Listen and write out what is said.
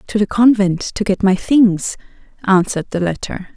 to the convent to get my things," answered the latter.